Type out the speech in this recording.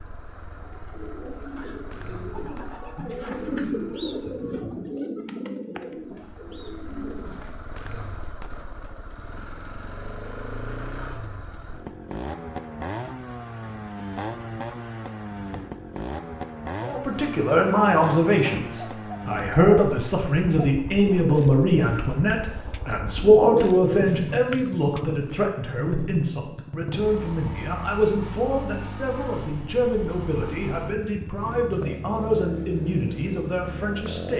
Particular in my observations. I heard of the sufferings of the amiable Marie Antoinette, and swore to avenge every look that had threatened her with insult. Returned from India, I was informed that several of the German nobility had been deprived of the honours and immunities of their French estate.